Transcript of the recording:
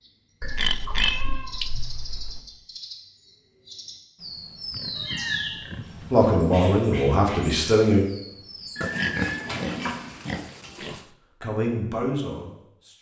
Like a moron, we'll have to be stealing you. Coming, bozo.